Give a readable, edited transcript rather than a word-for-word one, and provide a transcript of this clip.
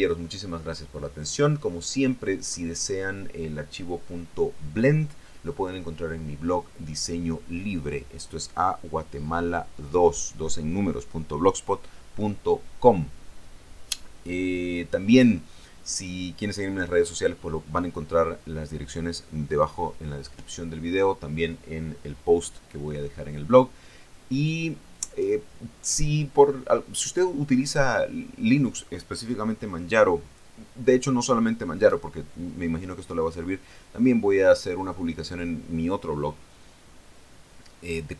Muchísimas gracias por la atención. Como siempre, si desean el archivo .blend, lo pueden encontrar en mi blog Diseño Libre. Esto es a Guatemala 2 en números, .blogspot.com. También, si quieren seguirme en las redes sociales, pues van a encontrar las direcciones debajo en la descripción del video, también en el post que voy a dejar en el blog. Y si usted utiliza Linux, específicamente Manjaro, de hecho no solamente Manjaro, porque me imagino que esto le va a servir, también voy a hacer una publicación en mi otro blog de